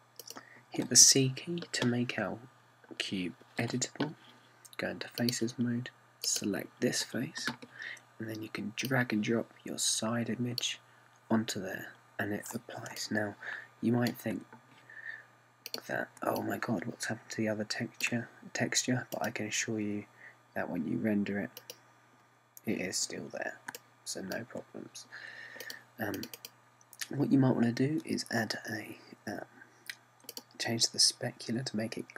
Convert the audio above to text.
Hit the C key to make our cube editable. Go into faces mode, select this face, and then you can drag and drop your side image onto there and it applies. Now you might think that, oh my god, what's happened to the other texture, but I can assure you that when you render it, it is still there, so no problems. What you might want to do is add a change the specular to make it